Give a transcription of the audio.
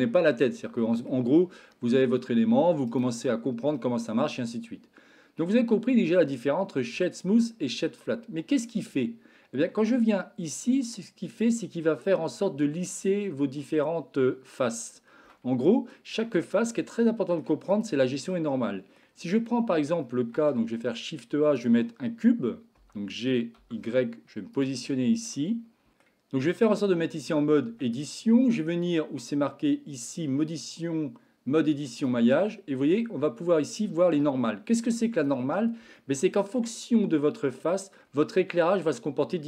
pas la tête. C'est-à-dire qu'en gros, vous avez votre élément, vous commencez à comprendre comment ça marche et ainsi de suite. Donc vous avez compris déjà la différence entre Shade Smooth et Shade Flat. Mais qu'est-ce qu'il fait? Eh bien, quand je viens ici, ce qu'il fait, c'est qu'il va faire en sorte de lisser vos différentes faces. En gros, chaque face, ce qui est très important de comprendre, c'est la gestion est normale. Si je prends par exemple le cas, donc je vais faire Shift A, je vais mettre un cube, donc G, Y, je vais me positionner ici. Donc je vais faire en sorte de mettre ici en mode édition, je vais venir où c'est marqué ici mode édition maillage, et vous voyez, on va pouvoir ici voir les normales. Qu'est-ce que c'est que la normale? C'est qu'en fonction de votre face, votre éclairage va se comporter différemment.